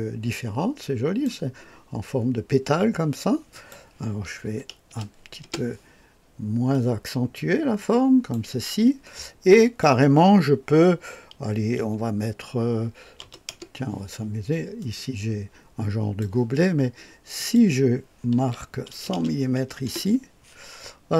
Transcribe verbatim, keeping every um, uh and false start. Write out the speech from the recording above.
différentes, c'est joli, c'est en forme de pétale comme ça. Alors je vais un petit peu moins accentuer la forme, comme ceci, et carrément je peux, allez, on va mettre, euh, tiens, on va s'amuser, ici j'ai un genre de gobelet, mais si je marque cent millimètres ici,